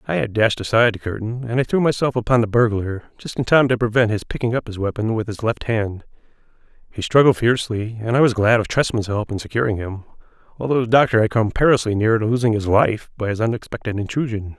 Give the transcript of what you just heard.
I had dashed aside the curtain, and I threw myself upon the burglar, just in time to prevent his picking up his weapon with his left hand. He struggled fiercely, and I was glad of Tressman's help in securing him, although the doctor had come perilously near to losing his life by his unexpected intrusion.